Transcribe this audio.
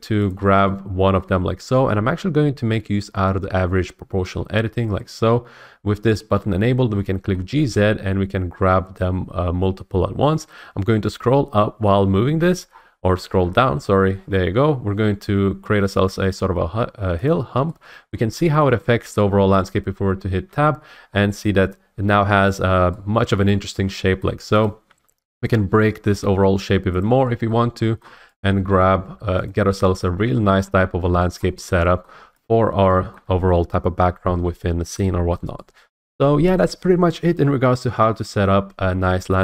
to grab one of them like so, and I'm actually going to make use out of the average proportional editing like so. With this button enabled, we can click GZ and we can grab them multiple at once. I'm going to scroll up while moving this, or scroll down, sorry, there you go. We're going to create ourselves a sort of a hill hump. We can see how it affects the overall landscape if we were to hit tab and see that it now has much of an interesting shape like so. We can break this overall shape even more if we want to, and grab, get ourselves a real nice type of a landscape setup for our overall type of background within the scene or whatnot. So yeah, that's pretty much it in regards to how to set up a nice landscape